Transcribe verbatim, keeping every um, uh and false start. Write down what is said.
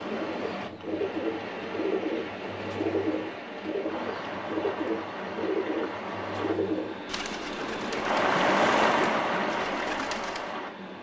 (no speech)